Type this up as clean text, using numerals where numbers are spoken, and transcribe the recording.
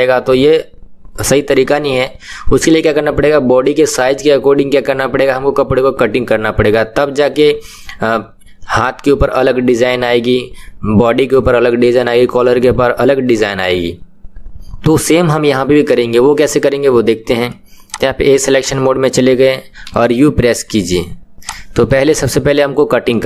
तो ये सही तरीका नहीं है। उसके लिए क्या करना पड़ेगा, बॉडी के साइज के अकॉर्डिंग क्या करना पड़ेगा, हमको कपड़े को कटिंग करना पड़ेगा, तब जाके हाथ के ऊपर अलग डिज़ाइन आएगी, बॉडी के ऊपर अलग डिज़ाइन आएगी, कॉलर के ऊपर अलग डिज़ाइन आएगी। तो सेम हम यहाँ पे भी करेंगे। वो कैसे करेंगे वो देखते हैं। तो यहाँ पे ए सिलेक्शन मोड में चले गए और यू प्रेस कीजिए। तो सबसे पहले हमको कटिंग